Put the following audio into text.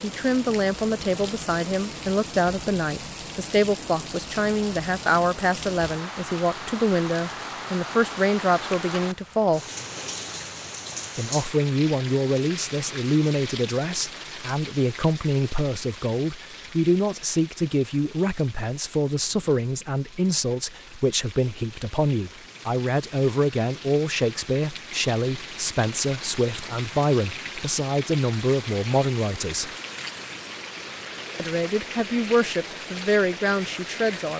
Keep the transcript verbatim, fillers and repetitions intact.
He trimmed the lamp on the table beside him, and looked out at the night. The stable clock was chiming the half hour past eleven as he walked to the window, and the first raindrops were beginning to fall. In offering you on your release this illuminated address, and the accompanying purse of gold, we do not seek to give you recompense for the sufferings and insults which have been heaped upon you. I read over again all Shakespeare, Shelley, Spenser, Swift and Byron, besides a number of more modern writers. Have you worshipped the very ground she treads on?